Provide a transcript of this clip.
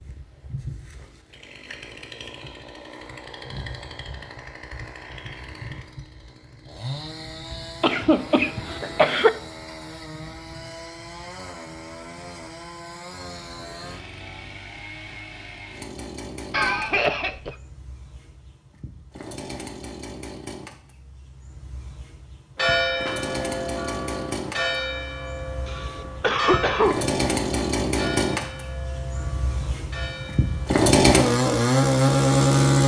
(no speech)